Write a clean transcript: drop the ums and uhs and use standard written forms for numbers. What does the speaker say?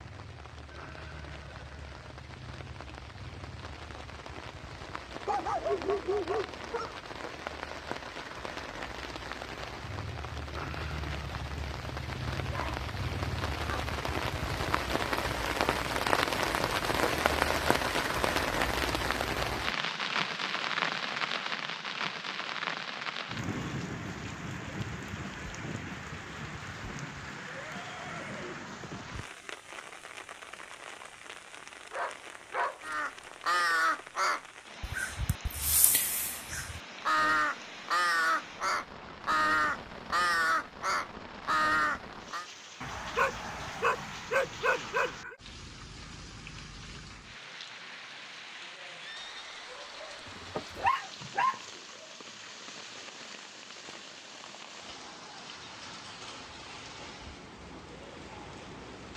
(no speech)